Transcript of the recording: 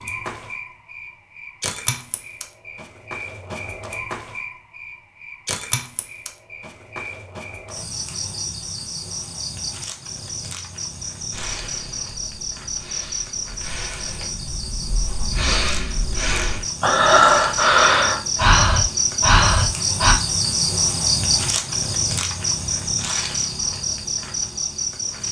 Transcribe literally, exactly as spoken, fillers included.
(no speech)